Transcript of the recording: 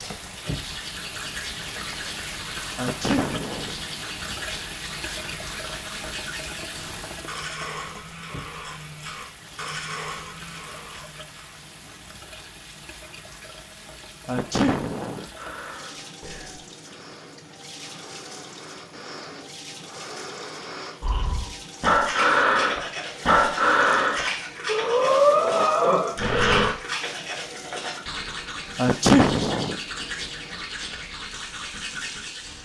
(no speech)